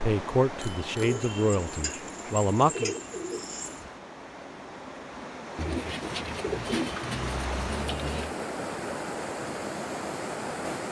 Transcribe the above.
pay court to the shades of royalty, while a mocking